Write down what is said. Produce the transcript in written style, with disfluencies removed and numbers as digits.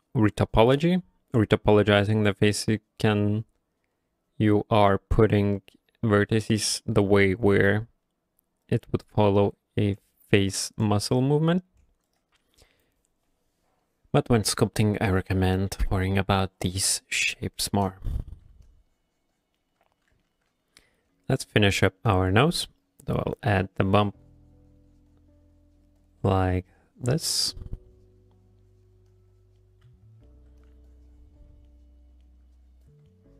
retopology. Retopologizing the face, you are putting vertices the way where it would follow a face muscle movement. But when sculpting, I recommend worrying about these shapes more. Let's finish up our nose. So I'll add the bump like this.